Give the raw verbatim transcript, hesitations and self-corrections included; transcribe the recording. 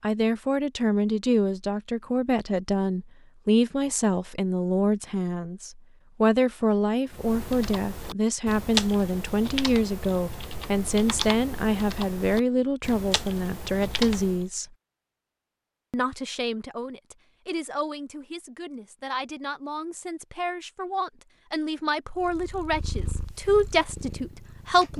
I therefore determined to do as Doctor Corbett had done, leave myself in the Lord's hands. Whether for life or for death, this happened more than twenty years ago, and since then I have had very little trouble from that dread disease. Not ashamed to own it. It is owing to his goodness that I did not long since perish for want, and leave my poor little wretches, too destitute, helpless,